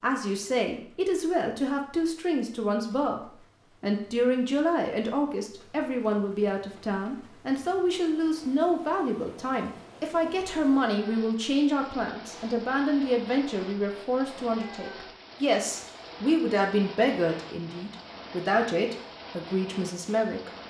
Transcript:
As you say, it is well to have 2 strings to one's bow. And during July and August, everyone will be out of town, and so we shall lose no valuable time. If I get her money, we will change our plans and abandon the adventure we were forced to undertake. Yes, we would have been beggared indeed. Without it, agreed Mrs. Merrick.